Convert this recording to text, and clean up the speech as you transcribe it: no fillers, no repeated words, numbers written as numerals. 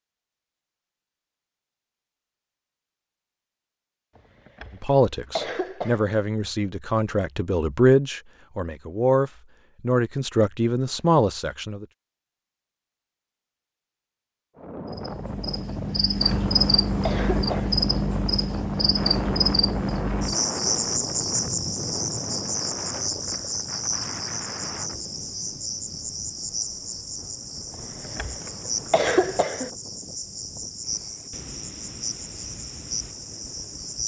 Politics, never having received a contract to build a bridge or make a wharf, nor to construct even the smallest section of the